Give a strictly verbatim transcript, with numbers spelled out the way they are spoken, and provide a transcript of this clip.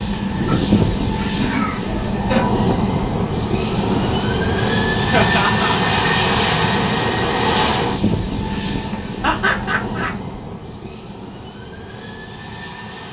(no speech)